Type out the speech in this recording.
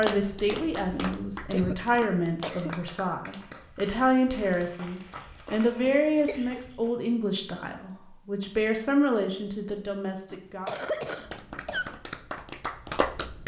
are the stately avenues and retirements of Versailles, Italian terraces, and a various mixed Old English style, which bears some relation to the domestic Gothic.